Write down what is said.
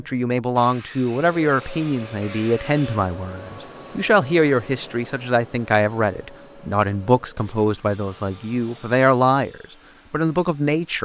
you may belong to, whatever your opinions may be, attend to my words. You shall hear your history such as I think I have read it, not in books composed by those like you, for they are liars, but in the book of nature,